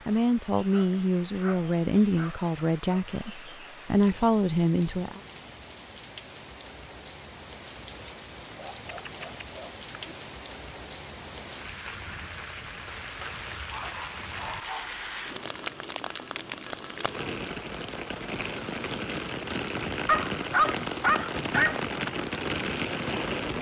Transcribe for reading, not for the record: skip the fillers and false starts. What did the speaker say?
A man told me he was a real Red Indian called Red Jacket, and I followed him into a...